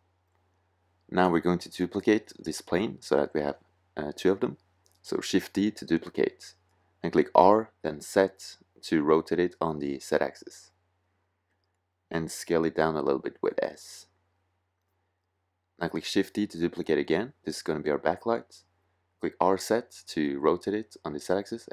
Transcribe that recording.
Now we're going to duplicate this plane so that we have 2 of them. So Shift D to duplicate, and click R, then Z to rotate it on the Z axis. And scale it down a little bit with S. Now click Shift D to duplicate again. This is going to be our backlight. Click RZ to rotate it on the Z axis